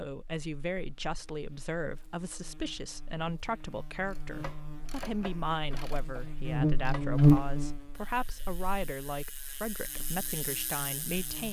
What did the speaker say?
as you very justly observe, of a suspicious and untractable character. Let him be mine, however, he added after a pause. Perhaps a rider like Frederick of Metzengerstein may tame